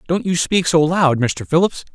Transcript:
Don't you speak so loud, Mr. Phillips.